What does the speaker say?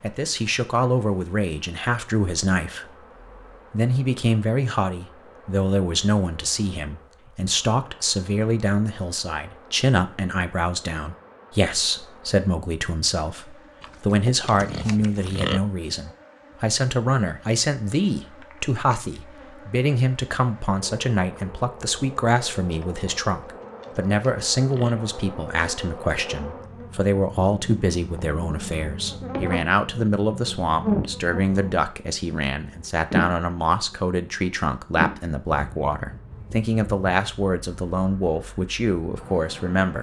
At this he shook all over with rage and half drew his knife. Then he became very haughty, though there was no one to see him, and stalked severely down the hillside, chin up and eyebrows down. "Yes," said Mowgli to himself, though in his heart he knew that he had no reason. "I sent a runner, I sent thee, to Hathi, bidding him to come upon such a night and pluck the sweet grass for me with his trunk. But never a single one of his people asked him a question, for they were all too busy with their own affairs." He ran out to the middle of the swamp, disturbing the duck as he ran, and sat down on a moss-coated tree trunk lapped in the black water, thinking of the last words of the lone wolf, which you, of course, remember.